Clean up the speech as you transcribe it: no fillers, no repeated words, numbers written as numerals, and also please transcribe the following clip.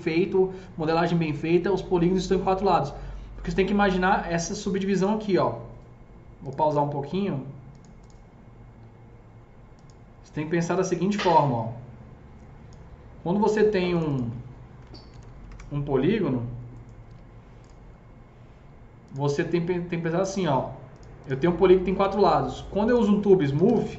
feito, modelagem bem feita, os polígonos estão em 4 lados. Porque você tem que imaginar essa subdivisão aqui, ó. Vou pausar um pouquinho. Você tem que pensar da seguinte forma, ó. Quando você tem um polígono, você tem que pensar assim, ó. Eu tenho um polígono que tem 4 lados. Quando eu uso um tubo smooth,